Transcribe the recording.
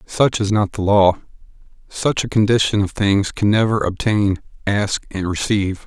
Such is not the law. Such a condition of things can never obtain, ask, and receive.